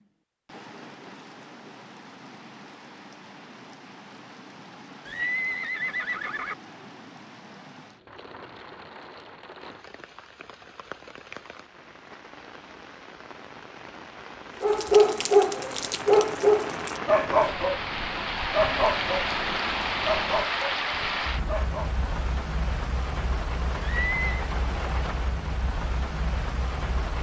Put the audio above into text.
(no speech)